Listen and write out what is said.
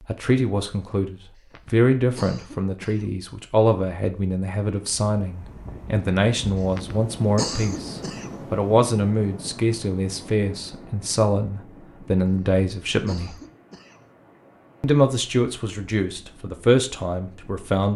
A treaty was concluded, very different from the treaties which Oliver had been in the habit of signing, and the nation was once more at peace, but it was in a mood scarcely less fierce and sullen than in the days of Shipmoney. The kingdom of the Stuarts was reduced, for the first time, to profound